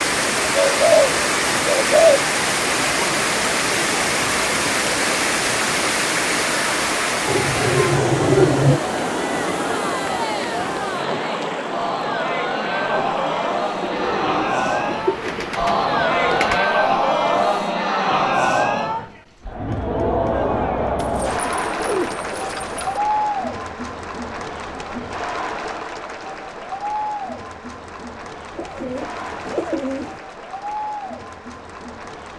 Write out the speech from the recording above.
(no speech)